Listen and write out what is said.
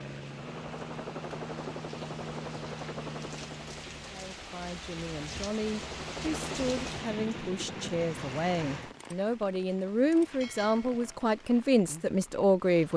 By Jimmy and Johnny, who stood having pushed chairs away. Nobody in the room, for example, was quite convinced that Mr. Orgreave